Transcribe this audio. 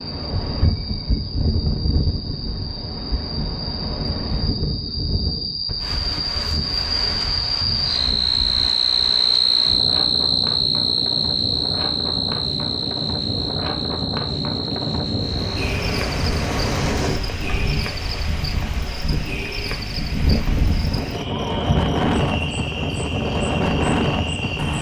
(no speech)